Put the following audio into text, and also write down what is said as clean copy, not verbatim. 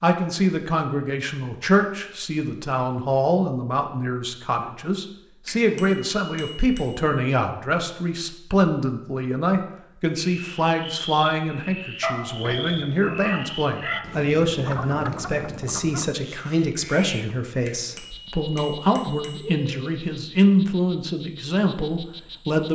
I can see the Congregational Church, see the town hall and the mountaineers' cottages, see a great assembly of people turning out, dressed resplendently, and I can see flags flying and handkerchiefs waving and hear bands playing. Alyosha had not expected to see such a kind expression in her face. No outward injury, his influence and example led the